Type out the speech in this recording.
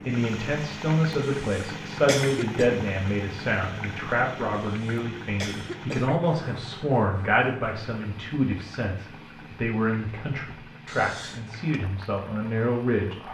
In the intense stillness of the place, suddenly the dead man made a sound, and the trap robber nearly fainted. He could almost have sworn, guided by some intuitive sense, that they were in the country, tracked, and seated himself on a narrow ridge